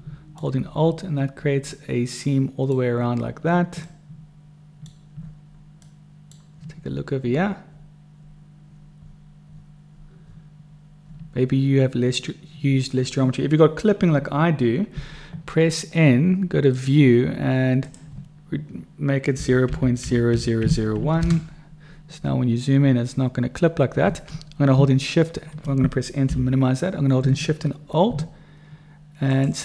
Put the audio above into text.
holding Alt, and that creates a seam all the way around like that. Let's take a look over here. Maybe you have used less geometry. If you've got clipping like I do, press N, go to View, and make it 0.0001. So now when you zoom in, it's not going to clip like that. I'm going to hold in Shift. I'm going to press N to minimize that. I'm going to hold in Shift and Alt, and